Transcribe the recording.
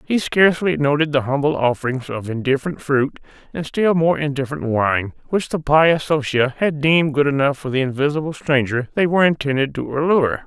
He scarcely noted the humble offerings of indifferent fruit and still more indifferent wine, which the pious Socia had deemed good enough for the invisible stranger they were intended to allure.